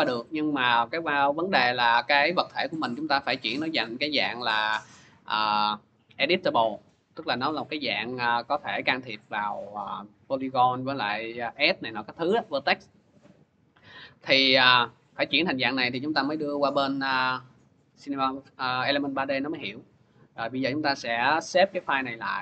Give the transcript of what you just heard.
được, nhưng mà cái vấn đề là cái vật thể của mình chúng ta phải chuyển nó dành cái dạng là editable, tức là nó là một cái dạng có thể can thiệp vào polygon với lại edge này nọ các thứ đó, vertex. Thì phải chuyển thành dạng này thì chúng ta mới đưa qua bên Cinema Element 3D nó mới hiểu. Rồi bây giờ chúng ta sẽ xếp cái file này lại.